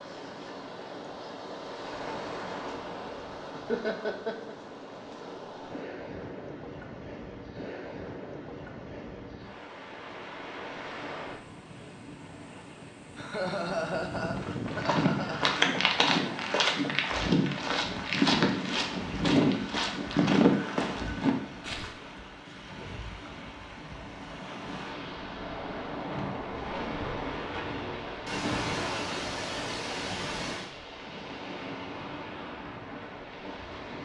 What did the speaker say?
(no speech)